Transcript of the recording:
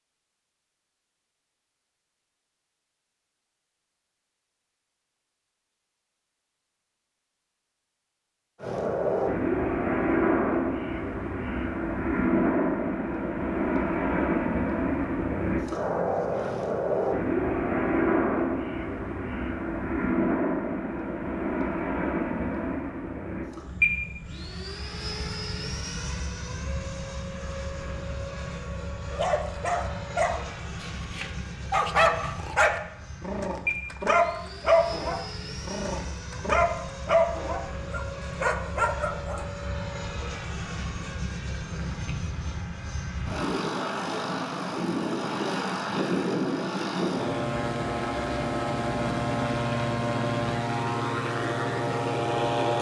(no speech)